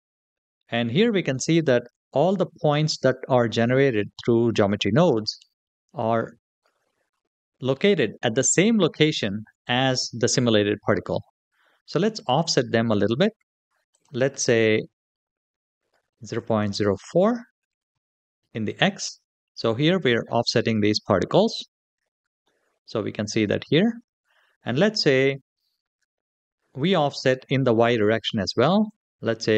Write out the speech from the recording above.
And here we can see that all the points that are generated through geometry nodes are located at the same location as the simulated particle. So let's offset them a little bit. Let's say 0.04 in the X. So here we're offsetting these particles. So we can see that here. And let's say we offset in the Y direction as well. Let's say